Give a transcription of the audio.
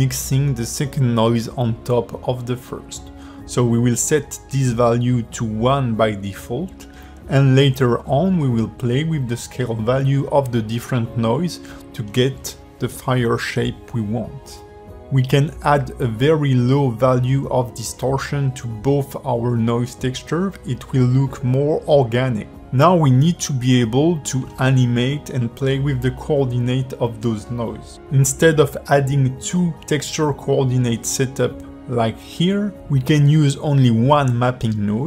mixing the second noise on top of the first. So we will set this value to 1 by default, and later on we will play with the scale value of the different noise to get the fire shape we want. We can add a very low value of distortion to both our noise texture. It will look more organic. Now we need to be able to animate and play with the coordinate of those noise. Instead of adding 2 texture coordinate setup like here, we can use only one mapping node.